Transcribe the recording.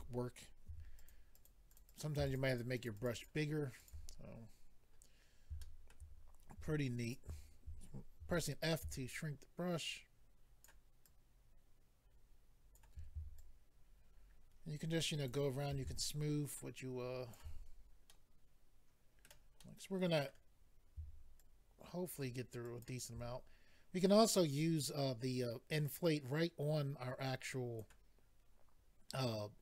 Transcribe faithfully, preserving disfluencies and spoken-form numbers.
work. Sometimes you might have to make your brush bigger. So pretty neat. Pressing F to shrink the brush. And you can just, you know, go around. You can smooth what you uh like. So we're gonna hopefully get through a decent amount. We can also use uh, the uh, inflate right on our actual uh,